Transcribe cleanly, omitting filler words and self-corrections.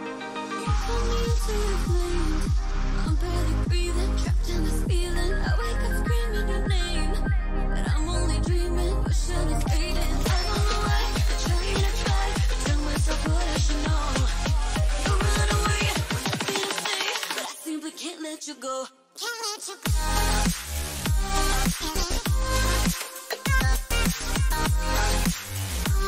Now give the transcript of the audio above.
(no speech)